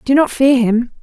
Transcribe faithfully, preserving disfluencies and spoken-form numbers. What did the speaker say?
Do not fear him.